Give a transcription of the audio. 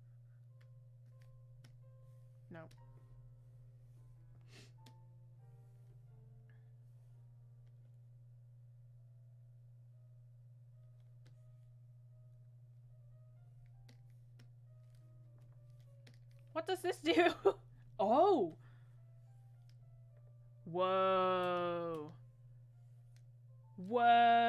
No. What does this do? Oh! Whoa. Whoa.